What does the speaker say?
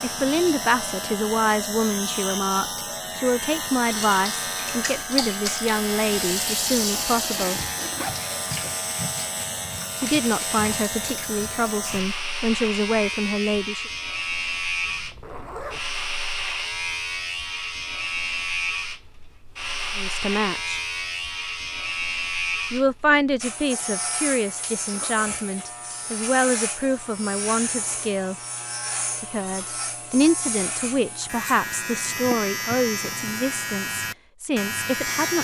"If Belinda Bassett is a wise woman," she remarked, "she will take my advice and get rid of this young lady as soon as possible." She did not find her particularly troublesome when she was away from her ladyship. To match. "You will find it a piece of curious disenchantment, as well as a proof of my want of skill," occurred, an incident to which perhaps this story owes its existence, since if it had not